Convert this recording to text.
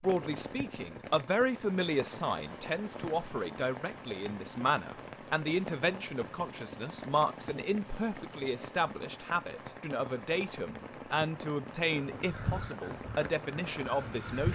Broadly speaking, a very familiar sign tends to operate directly in this manner, and the intervention of consciousness marks an imperfectly established habit of a datum, and to obtain, if possible, a definition of this notion,